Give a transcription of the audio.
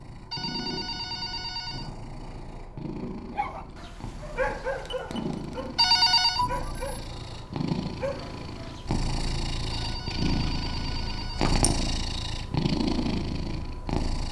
(no speech)